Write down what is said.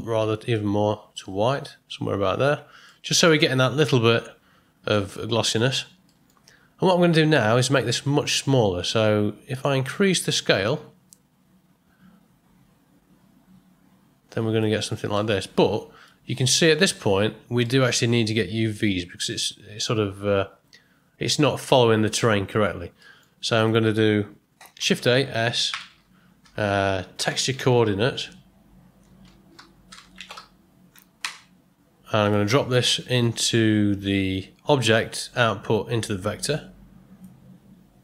rather even more to white, somewhere about there, just so we're getting that little bit of glossiness. And what I'm going to do now is make this much smaller. So if I increase the scale, then we're going to get something like this. But you can see at this point we do actually need to get UVs because it's sort of it's not following the terrain correctly. So I'm going to do Shift A, S, texture coordinate, and I'm going to drop this into the object output into the vector.